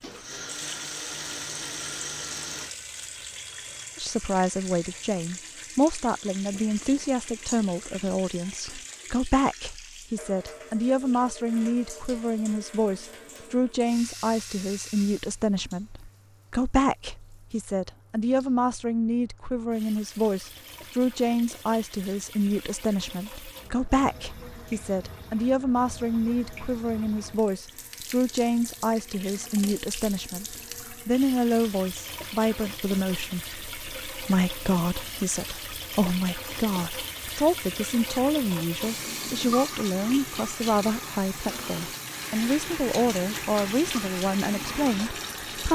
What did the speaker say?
Surprise awaited Jane, more startling than the enthusiastic tumult of her audience. "Go back!" he said, and the overmastering need quivering in his voice drew Jane's eyes to his in mute astonishment. "Go back!" he said, and the overmastering need quivering in his voice drew Jane's eyes to his in mute astonishment. "Go back!" he said, and the overmastering need quivering in his voice drew Jane's eyes to his in mute astonishment. Then in a low voice, vibrant with emotion, "My God," he said. "Oh my God." Tall figure seemed taller than usual, as she walked alone across the rather high platform. In reasonable order, or a reasonable one, and explained,